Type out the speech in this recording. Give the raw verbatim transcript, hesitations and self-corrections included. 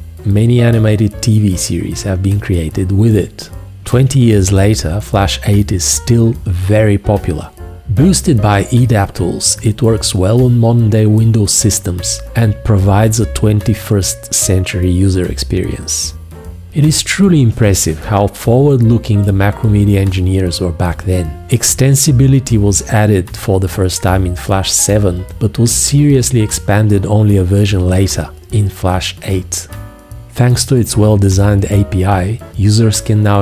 Many animated T V series have been created with it. twenty years later, Flash eight is still very popular. Boosted by E D A P tools, it works well on modern-day Windows systems and provides a twenty-first century user experience. It is truly impressive how forward-looking the Macromedia engineers were back then. Extensibility was added for the first time in Flash seven, but was seriously expanded only a version later, in Flash eight. Thanks to its well-designed A P I, users can now